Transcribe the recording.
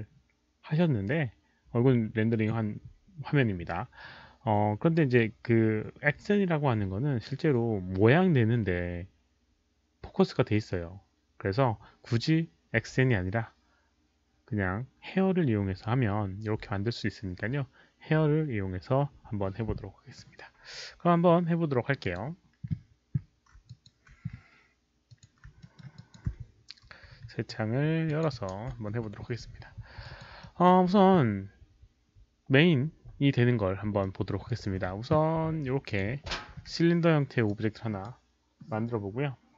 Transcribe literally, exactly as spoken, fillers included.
하셨는데 어, 이건 렌더링 한 화면입니다. 어, 그런데 이제 그 액션이라고 하는 거는 실제로 모양 내는데 포커스가 돼 있어요. 그래서 굳이 액션이 아니라 그냥 헤어를 이용해서 하면 이렇게 만들 수 있으니까요. 헤어를 이용해서 한번 해보도록 하겠습니다. 그럼 한번 해보도록 할게요. 새 창을 열어서 한번 해보도록 하겠습니다. 어, 우선 메인이 되는 걸 한번 보도록 하겠습니다. 우선 이렇게 실린더 형태의 오브젝트 하나 만들어 보고요.